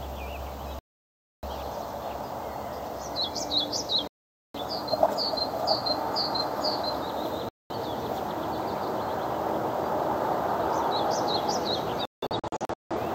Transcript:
(no speech)